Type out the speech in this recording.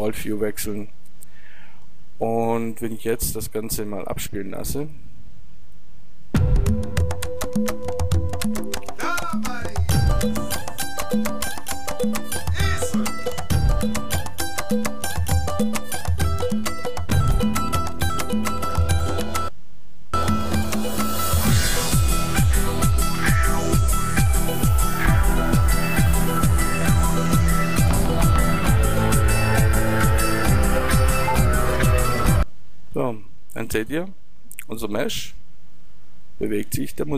World View wechseln. Und wenn ich jetzt das Ganze mal abspielen lasse, dann seht ihr, unser Mesh bewegt sich, der